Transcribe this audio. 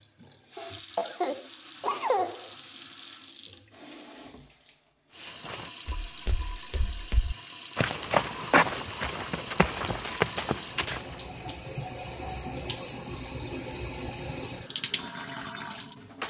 (no speech)